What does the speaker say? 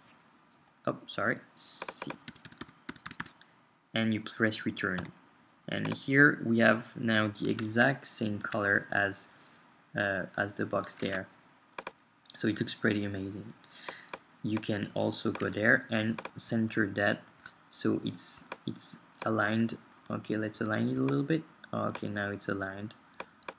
C, and you press return. And here we have now the exact same color as the box there. So it looks pretty amazing. You can also go there and center that so it's aligned. Okay, let's align it a little bit. Okay, now it's aligned.